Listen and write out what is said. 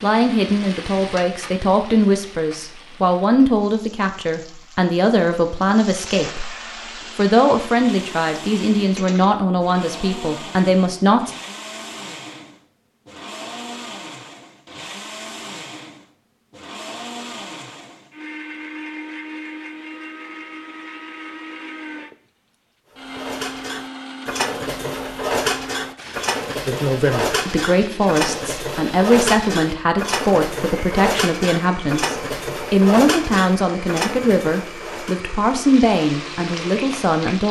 Lying hidden in the tall brakes, they talked in whispers, while one told of the capture and the other of a plan of escape. For though a friendly tribe, these Indians were not Onawanda's people, and they must not the great forests, and every settlement had its fort for the protection of the inhabitants. In one of the towns on the Connecticut River lived Parson Bain and his little son and daughter.